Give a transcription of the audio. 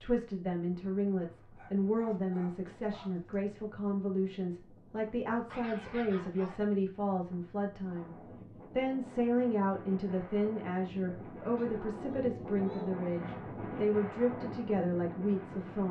twisted them into ringlets, and whirled them in a succession of graceful convolutions, like the outside sprays of Yosemite Falls in flood time. Then, sailing out into the thin azure over the precipitous brink of the ridge, they were drifted together like wreaths of foam.